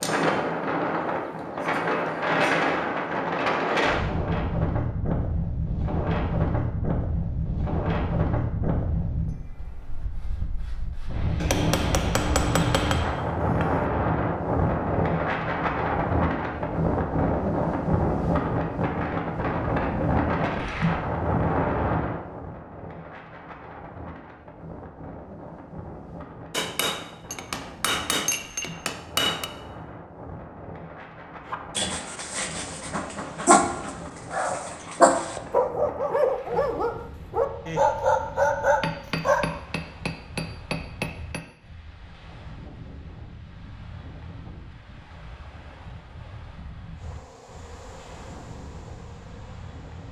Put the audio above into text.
(no speech)